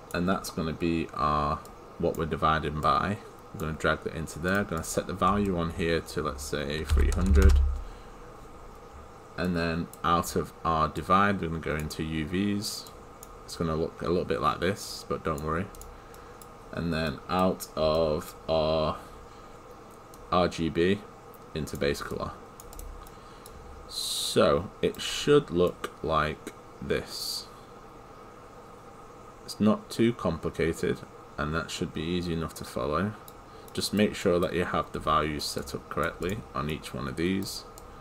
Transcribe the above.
and that's going to be our what we're dividing by. I'm going to drag that into there. I'm going to set the value on here to, let's say, 300. And then out of our divide, we're going to go into UVs. It's going to look a little bit like this, but don't worry. And then out of our RGB into base color. So it should look like this. It's not too complicated, and that should be easy enough to follow. Just make sure that you have the values set up correctly on each one of these.